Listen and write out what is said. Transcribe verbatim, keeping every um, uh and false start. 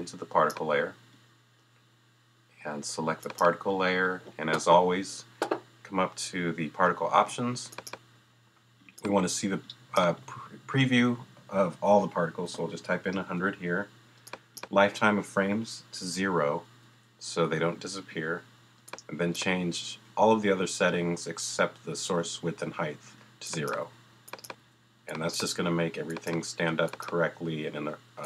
into the particle layer and select the particle layer, and as always come up to the particle options. We want to see the uh, pre preview of all the particles, so we'll just type in one hundred here. Lifetime of frames to zero so they don't disappear, and then change all of the other settings except the source width and height to zero. And that's just going to make everything stand up correctly and in a